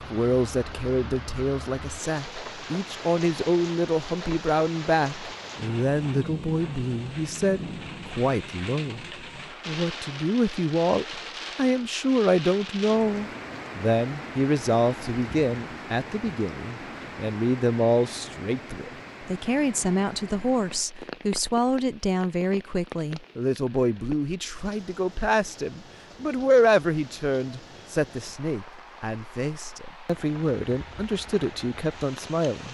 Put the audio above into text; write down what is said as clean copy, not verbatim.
Squirrels that carried their tails like a sack, each on his own little humpy brown back. Then Little Boy Blue, he said, quite low, "What to do with you all, I am sure I don't know." Then he resolved to begin at the beginning and read them all straight through. They carried some out to the horse, who swallowed it down very quickly. Little Boy Blue, he tried to go past him, but wherever he turned, sat the snake and faced him. Every word and understood it too kept on smiling.